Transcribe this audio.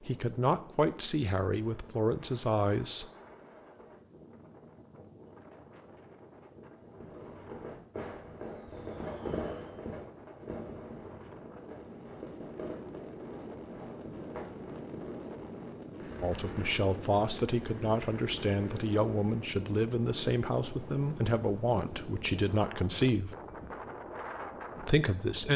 He could not quite see Harry with Florence's eyes. Fault of Michelle Foss that he could not understand that a young woman should live in the same house with him and have a want which he did not conceive. Think of this